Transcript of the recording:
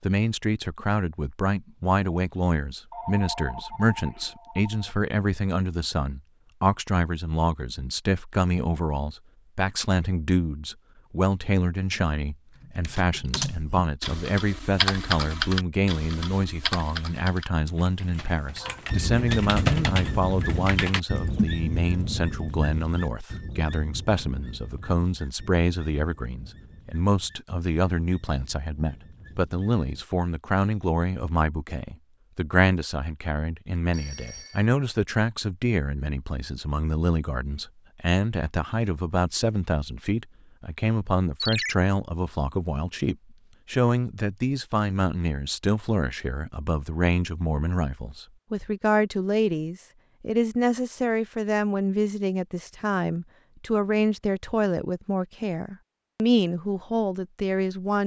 The main streets are crowded with bright, wide-awake lawyers, ministers, merchants, agents for everything under the sun, ox drivers and loggers in stiff, gummy overalls, back-slanting dudes, well-tailored and shiny, and fashions and bonnets of every feather and color bloom gaily in the noisy throng and advertise London and Paris. Descending the mountain, I followed the windings of the main central glen on the north, gathering specimens of the cones and sprays of the evergreens, and most of the other new plants I had met. But the lilies formed the crowning glory of my bouquet, the grandest I had carried in many a day. I noticed the tracks of deer in many places among the lily gardens, and at the height of about 7,000 feet, I came upon the fresh trail of a flock of wild sheep, showing that these fine mountaineers still flourish here above the range of Mormon rifles. With regard to ladies, it is necessary for them when visiting at this time to arrange their toilet with more care. I mean who hold that there is one